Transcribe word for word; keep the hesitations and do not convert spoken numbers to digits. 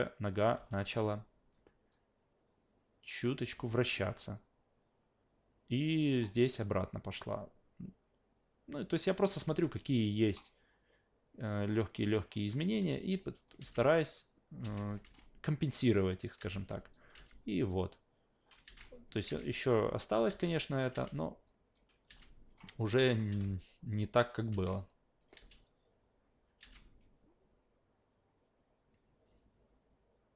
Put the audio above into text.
Нога начала чуточку вращаться. И здесь обратно пошла. Ну, то есть я просто смотрю, какие есть легкие-легкие изменения и стараюсь компенсировать их, скажем так. И вот. То есть еще осталось, конечно, это, но уже не так, как было.